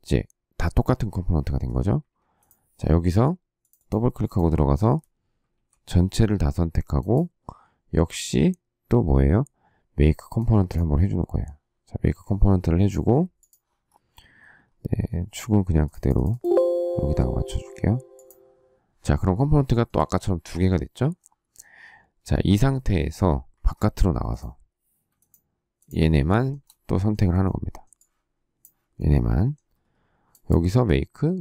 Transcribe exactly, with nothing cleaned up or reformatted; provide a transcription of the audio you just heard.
이제 다 똑같은 컴포넌트가 된 거죠. 자, 여기서 더블 클릭하고 들어가서 전체를 다 선택하고 역시 또 뭐예요? 메이크 컴포넌트를 한번 해주는 거예요. 자, 메이크 컴포넌트를 해주고 네, 축은 그냥 그대로 여기다가 맞춰줄게요. 자, 그럼 컴포넌트가 또 아까처럼 두 개가 됐죠? 자, 이 상태에서 바깥으로 나와서 얘네만 또 선택을 하는 겁니다. 얘네만 여기서 메이크